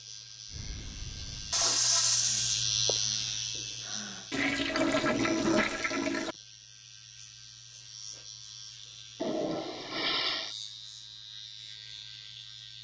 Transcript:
(no speech)